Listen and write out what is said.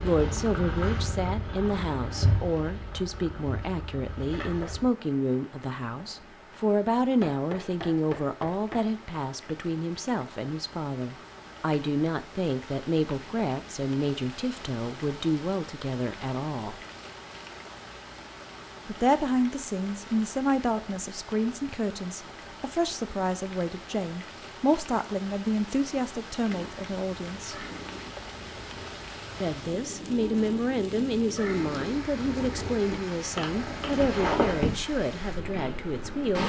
Lord Silverbridge sat in the house, or, to speak more accurately, in the smoking room of the house, for about an hour, thinking over all that had passed between himself and his father. I do not think that Mabel Grex and Major Tifto would do well together at all. But there behind the scenes, in the semi-darkness of screens and curtains, a fresh surprise awaited Jane, more startling than the enthusiastic tumult of her audience. Festus made a memorandum in his own mind that he would explain to his son that every carriage should have a drag to its wheel,